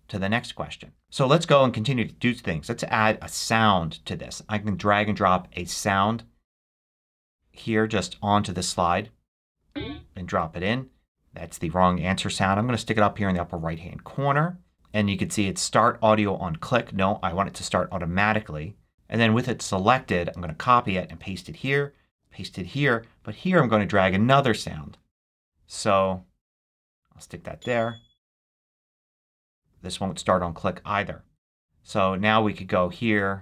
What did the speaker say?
to the next question. So let's go and continue to do things. Let's add a sound to this. I can drag and drop a sound here just onto the slide and drop it in. That's the wrong answer sound. I'm going to stick it up here in the upper right hand corner. And you can see it's start audio on click. No, I want it to start automatically. And then with it selected I'm going to copy it and paste it here. Paste it here. But here I'm going to drag another sound. So I'll stick that there. This won't start on click either. So now we could go here